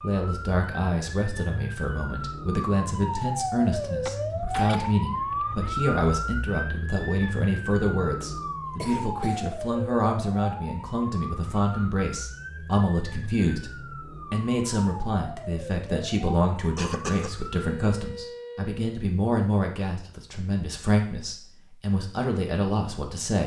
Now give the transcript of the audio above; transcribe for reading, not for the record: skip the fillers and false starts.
Layla's dark eyes rested on me for a moment with a glance of intense earnestness and profound meaning, but here I was interrupted without waiting for any further words. The beautiful creature flung her arms around me and clung to me with a fond embrace. Amma looked confused, and made some reply to the effect that she belonged to a different race with different customs. I began to be more and more aghast at this tremendous frankness, and was utterly at a loss what to say.